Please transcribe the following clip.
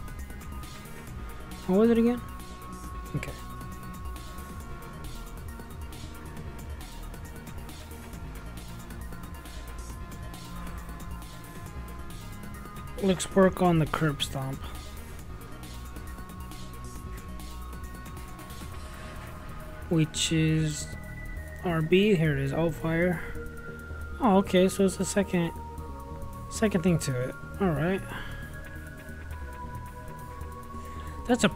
What was it again? Okay. Let's work on the curb stomp. Which is RB. Here it is. Alt fire. Oh, okay. So it's the second thing to it. All right. That's a